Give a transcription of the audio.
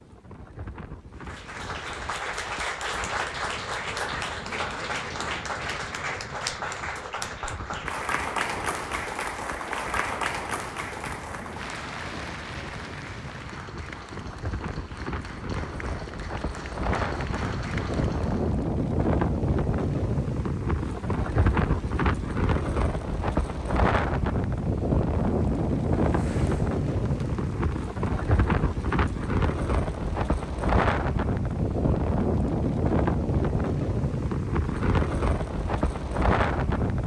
(no speech)